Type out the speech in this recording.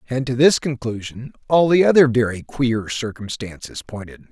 And to this conclusion, all the other very queer circumstances pointed.